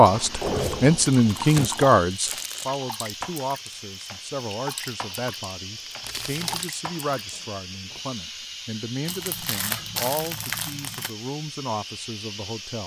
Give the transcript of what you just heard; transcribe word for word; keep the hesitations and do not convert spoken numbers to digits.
lost. Ensign and King's Guards, followed by two officers and several archers of that body, came to the city registrar named Clement and demanded of him all the keys of the rooms and offices of the hotel.